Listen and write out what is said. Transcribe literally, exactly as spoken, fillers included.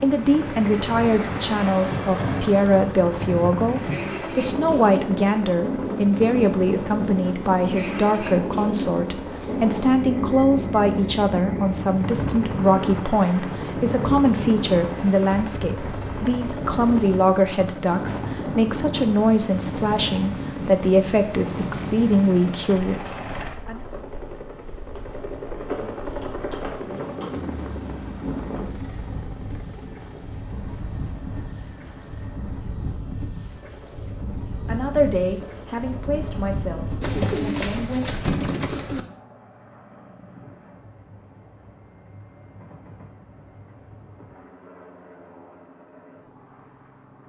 In the deep and retired channels of Tierra del Fuego, the snow-white gander, invariably accompanied by his darker consort, and standing close by each other on some distant rocky point, is a common feature in the landscape. These clumsy loggerhead ducks make such a noise and splashing that the effect is exceedingly curious. Another day, having placed myself between an penguin